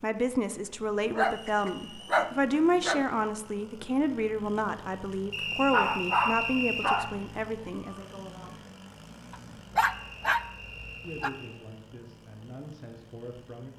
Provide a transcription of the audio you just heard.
My business is to relate what befell me. If I do my share honestly, the candid reader will not, I believe, quarrel with me for not being able to explain everything as I go along. It is like this, and nonsense forth from it